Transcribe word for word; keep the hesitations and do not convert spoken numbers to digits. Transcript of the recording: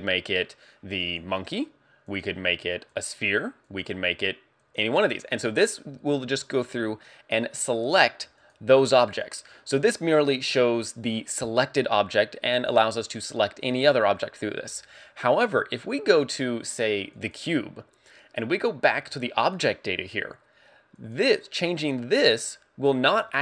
make it the monkey. We could make it a sphere. We can make it any one of these. And so this will just go through and select those objects. So this merely shows the selected object and allows us to select any other object through this. However, if we go to, say, the cube, and we go back to the object data here, this, changing this will not